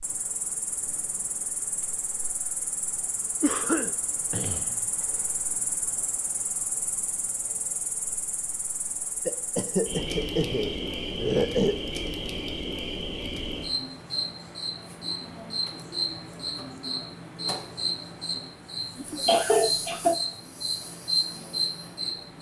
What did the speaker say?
(no speech)